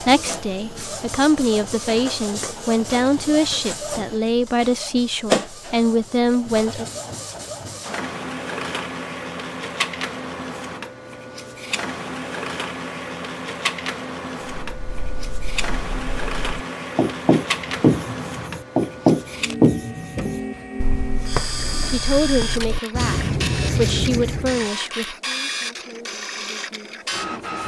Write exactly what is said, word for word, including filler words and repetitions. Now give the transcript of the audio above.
Next day, a company of the Phaeacians went down to a ship that lay by the seashore, and with them went a She told him to make a raft, which she would furnish with